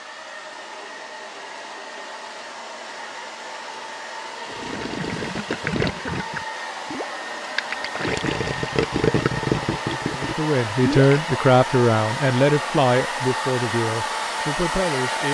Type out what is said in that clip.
The wind, he turned the craft around and let it fly before the gale. The propellers